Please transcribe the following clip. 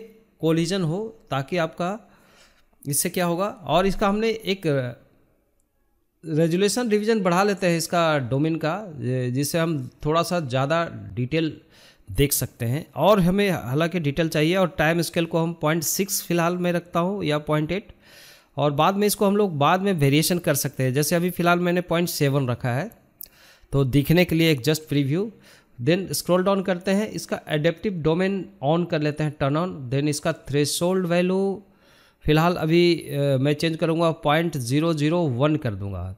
Collision हो, ताकि आपका इससे क्या होगा। और इसका हमने एक रेजुलेशन रिवीजन बढ़ा लेते हैं इसका डोमेन का, जिससे हम थोड़ा सा ज़्यादा डिटेल देख सकते हैं। और हमें हालांकि डिटेल चाहिए, और टाइम स्केल को हम 0.6 फिलहाल में रखता हूँ या 0.8, और बाद में इसको हम लोग बाद में वेरिएशन कर सकते हैं। जैसे अभी फ़िलहाल मैंने 0.7 रखा है, तो दिखने के लिए एक just preview. Then scroll down करते हैं, इसका एडेप्टिव डोमेन ऑन कर लेते हैं, टर्न ऑन। देन इसका थ्रेशोल्ड वैल्यू फ़िलहाल अभी मैं चेंज करूँगा 0.001 कर दूँगा।